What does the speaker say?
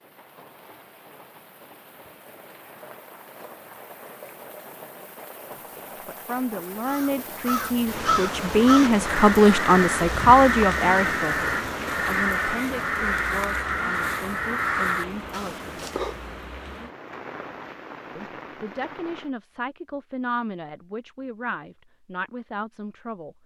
From the learned treatise which Bain has published on the psychology of Aristotle, as an appendix to his work on the thinkers and the intelligence. The definition of psychical phenomena at which we arrived, not without some trouble,